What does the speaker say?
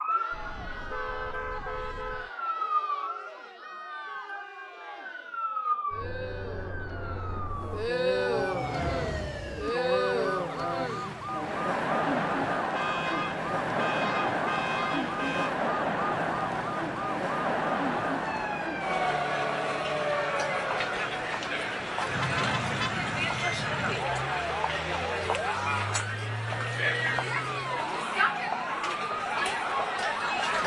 (no speech)